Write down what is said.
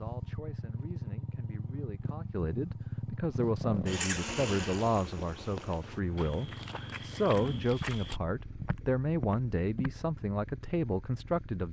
All choice and reasoning can be really calculated, because there will someday be discovered the laws of our so-called free will. So, joking apart, there may one day be something like a table constructed of